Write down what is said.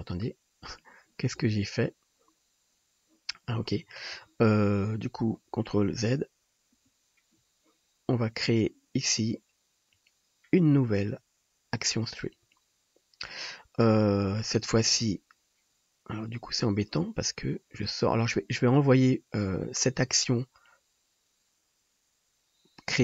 Attendez, qu'est-ce que j'ai fait? Ah ok, du coup CTRL Z, on va créer ici une nouvelle action tree. Cette fois-ci, alors du coup c'est embêtant parce que je sors, alors je vais renvoyer cette action